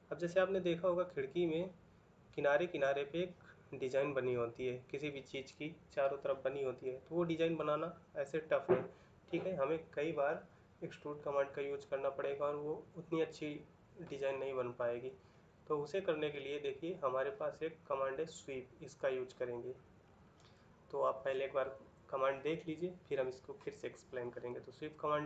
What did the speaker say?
अब जैसे आपने देखा होगा खिड़की में किनारे किनारे पे एक डिज़ाइन बनी होती है, किसी भी चीज़ की चारों तरफ बनी होती है, तो वो डिज़ाइन बनाना ऐसे टफ है। ठीक है, हमें कई बार एक्सट्रूड कमांड का यूज करना पड़ेगा और वो उतनी अच्छी डिज़ाइन नहीं बन पाएगी। तो उसे करने के लिए देखिए हमारे पास एक कमांड है स्वीप, इसका यूज करेंगे। तो आप पहले एक बार कमांड देख लीजिए, फिर हम इसको फिर से एक्सप्लेन करेंगे। तो स्वीप कमांड